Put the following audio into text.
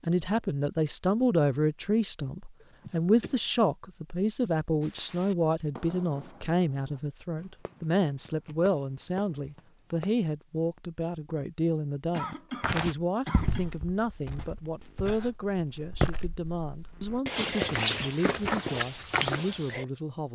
and it happened that they stumbled over a tree stump, and with the shock the piece of apple which Snow White had bitten off came out of her throat. The man slept well and soundly, for he had walked about a great deal in the day, but his wife could think of nothing but what further grandeur she could demand. There was once a fisherman who lived with his wife in a miserable little hovel.